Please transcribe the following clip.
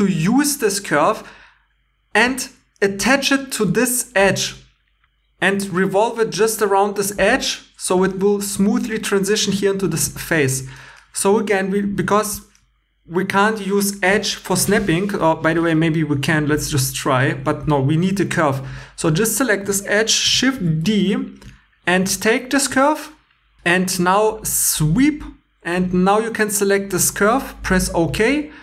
to use this curve and attach it to this edge and revolve it just around this edge, so it will smoothly transition here into this face. So again, because we can't use edge for snapping, or by the way, maybe we can, let's just try, but no, we need the curve. So just select this edge, Shift D, and take this curve, and now sweep, and now you can select this curve, press OK,